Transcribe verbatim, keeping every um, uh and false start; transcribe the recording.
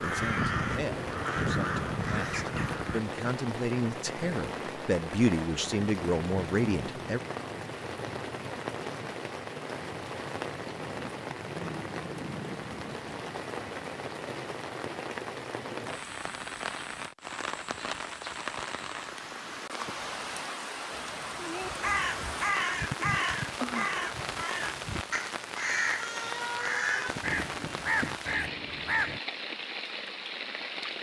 It seems Ed, for some time past, had been contemplating with terror that beauty which seemed to grow more radiant every